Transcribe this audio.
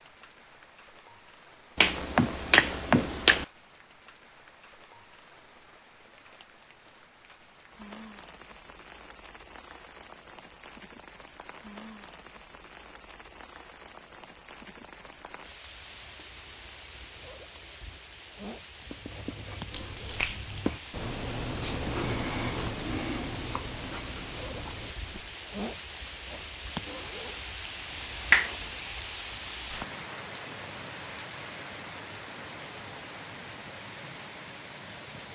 (no speech)